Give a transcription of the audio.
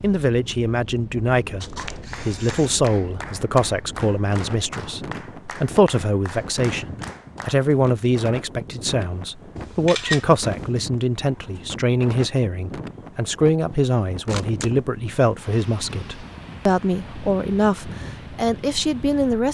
In the village he imagined Dunayka, his little soul, as the Cossacks call a man's mistress, and thought of her with vexation. At every one of these unexpected sounds, the watching Cossack listened intently, straining his hearing, and screwing up his eyes while he deliberately felt for his musket. About me, or enough, and if she had been in the